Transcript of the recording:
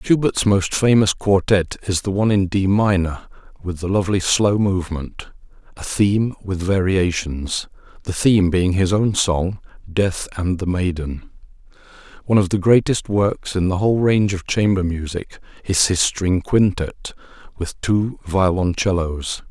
Schubert's most famous quartet is the one in D minor, with the lovely slow movement, a theme with variations, the theme being his own song, Death and the Maiden. One of the greatest works in the whole range of chamber music is his string quintet, with 2 violoncellos.